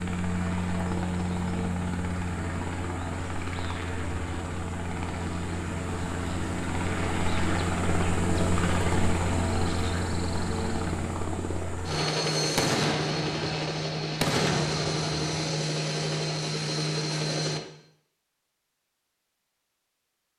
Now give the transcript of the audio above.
(no speech)